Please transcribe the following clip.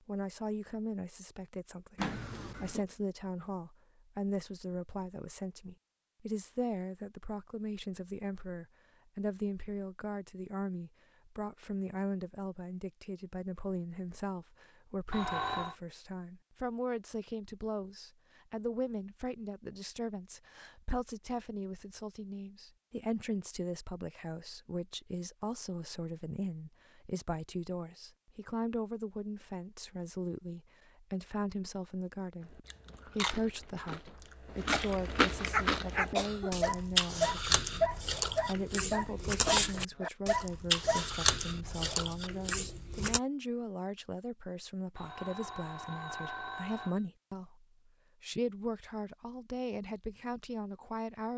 When I saw you come in, I suspected something. I sent to the town hall, and this was the reply that was sent to me. It is there that the proclamations of the Emperor and of the Imperial Guard to the army, brought from the island of Elba and dictated by Napoleon himself, were printed for the first time. From words they came to blows, and the women, frightened at the disturbance, pelted Tephany with insulting names. The entrance to this public house, which is also a sort of an inn, is by 2 doors. He climbed over the wooden fence resolutely, and found himself in the garden. He approached the hut. Its door consisted of a very low and narrow architecture, and it resembled those buildings which road laborers construct for themselves along the road. The man drew a large leather purse from the pocket of his blouse and answered, "I have money." Well, she had worked hard all day and had been counting on a quiet hour